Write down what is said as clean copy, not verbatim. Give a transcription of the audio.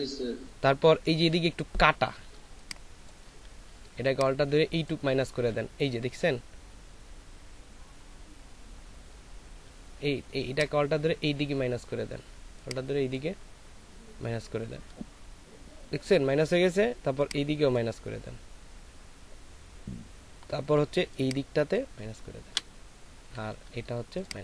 তারপর এই যে এদিকে একটু কাটা, এটাকে অল্টার ধরে এইটুক মাইনাস করে দেন। এই যে দেখছেন, এইটাকে অল্টার ধরে এইদিকে মাইনাস করে দেন, অল্টার ধরে এইদিকে মাইনাস করে দেন। দেখছেন মাইনাস হয়ে গেছে। তারপর এইদিকেও মাইনাস করে দেন, তারপর হচ্ছে এই দিকটাতে মাইনাস করে দেন, আর এটা হচ্ছে